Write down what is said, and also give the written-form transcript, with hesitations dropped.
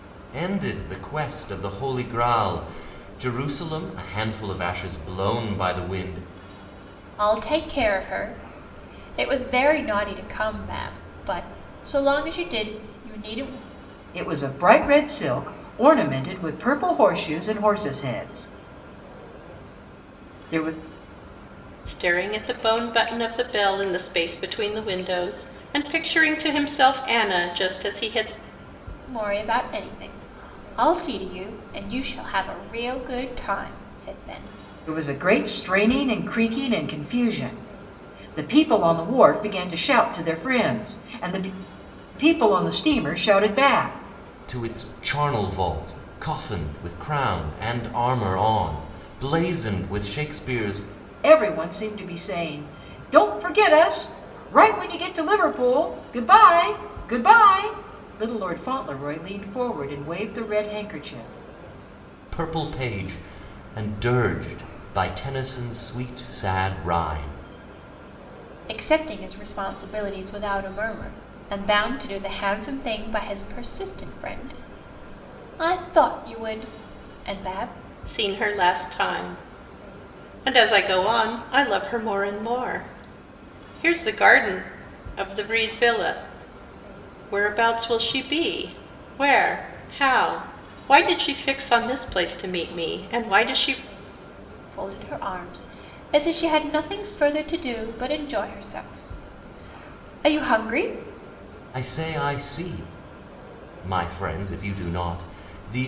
Ended the quest of the Holy Graal. Jerusalem, a handful of ashes blown by the wind. I'll take care of her. It was very naughty to come, ma'am, but so long as you did, you needn't. It was of bright red silk, ornamented with purple horseshoes and horses' heads. There was... Staring at the bone button of the bell in the space between the windows, and picturing to himself Anna just as he had... Don't worry about anything. I'll see to you, and you shall have a real good time, said Ben. There was a great straining and creaking and confusion. The people on the wharf began to shout to their friends, and the people on the steamer shouted back. To its charnel vault, coffined with crown and armor on, blazoned with Shakespeare's... Everyone seemed to be saying, "Don't forget us! Right when you get to Liverpool! Goodbye! Goodbye!" Little Lord Fauntleroy leaned forward and waved the red handkerchief. Purple page, and dirged by Tennyson's sweet, sad rhyme. Accepting his responsibilities without a murmur, and bound to do the handsome thing by his persistent friend. I thought you would. And Bab? Seen her last time. And as I go on, I love her more and more. Here's the garden of the Reed Villa. Whereabouts will she be? Where? How? Why did she fix on this place to meet me? And why does she... Folded her arms, as if she had nothing further to do but enjoy herself. Are you hungry? I say I see. My friends, if you do not,